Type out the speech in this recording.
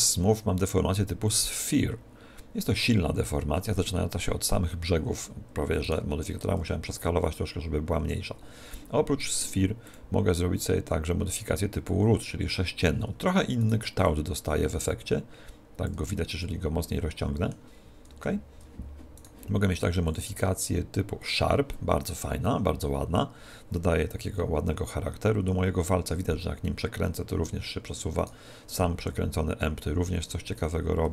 Smooth mam deformację typu Sphere. Jest to silna deformacja, zaczynająca się od samych brzegów. Prawie że modyfikatora musiałem przeskalować troszkę, żeby była mniejsza. A oprócz Sphere mogę zrobić sobie także modyfikację typu Root, czyli sześcienną. Trochę inny kształt dostaje w efekcie. Tak go widać, jeżeli go mocniej rozciągnę. Okay. Mogę mieć także modyfikację typu Sharp, bardzo fajna, bardzo ładna. Dodaje takiego ładnego charakteru do mojego walca. Widać, że jak nim przekręcę, to również się przesuwa. Sam przekręcony empty również coś ciekawego robi.